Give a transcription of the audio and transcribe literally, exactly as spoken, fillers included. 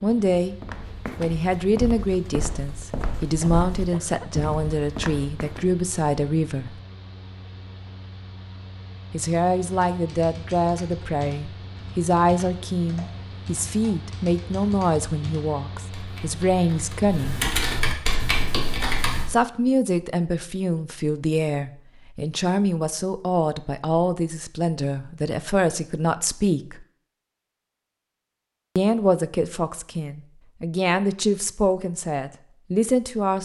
One day, when he had ridden a great distance, he dismounted and sat down under a tree that grew beside a river. His hair is like the dead grass of the prairie, his eyes are keen, his feet make no noise when he walks, his brain is cunning. Soft music and perfume filled the air, and Charming was so awed by all this splendor that at first he could not speak. The end was the Kit Fox king. Again the chief spoke and said, "Listen to our